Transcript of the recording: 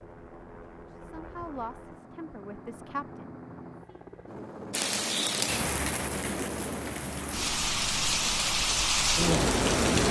Somehow lost his temper with this captain.